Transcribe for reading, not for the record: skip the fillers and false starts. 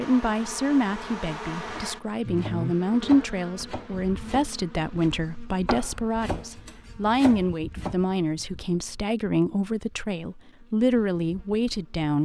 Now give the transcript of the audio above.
written by Sir Matthew Begbie, describing how the mountain trails were infested that winter by desperados, lying in wait for the miners who came staggering over the trail, literally weighted down